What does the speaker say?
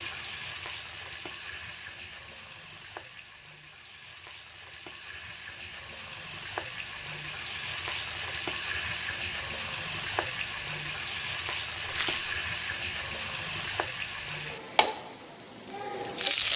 (no speech)